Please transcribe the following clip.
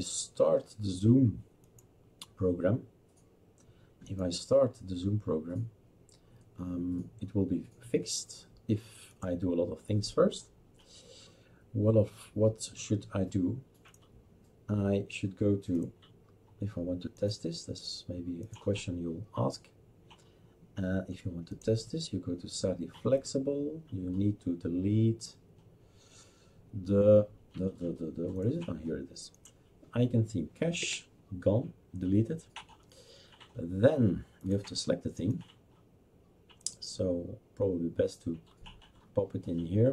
start the Zoom program, it will be fixed if I do a lot of things first. What should I do? I should go to, if I want to test this, that's maybe a question you'll ask. If you want to test this, you go to SADI Flexible. You need to delete the where is it? Oh, here it is. Icon theme cache, gone, deleted. Then you have to select the theme. So probably best to pop it in here.